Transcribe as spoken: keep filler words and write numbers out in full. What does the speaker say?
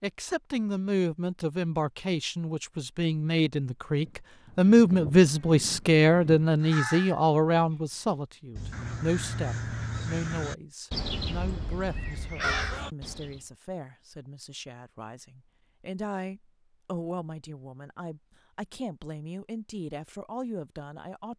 Excepting the movement of embarkation which was being made in the creek, a movement visibly scared and uneasy, all around was solitude. No step, no noise, no breath was heard. "Mysterious affair," said Missus Shadd, rising. "And I... Oh, well, my dear woman, I... I can't blame you. Indeed, after all you have done, I ought